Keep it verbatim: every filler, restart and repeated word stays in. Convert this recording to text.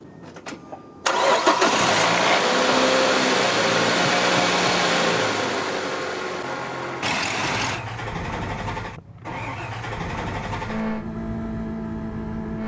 (no speech)